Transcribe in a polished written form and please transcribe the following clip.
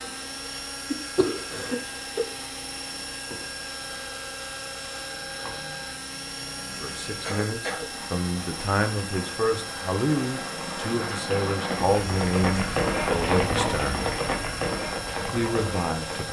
For 6 minutes, from the time of his first halloo, 2 of the sailors hauled me in over the stern. We revived to